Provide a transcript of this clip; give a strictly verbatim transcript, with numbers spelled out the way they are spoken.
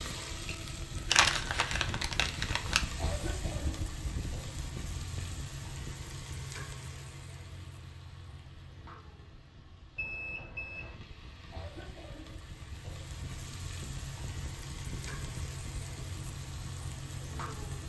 (no speech)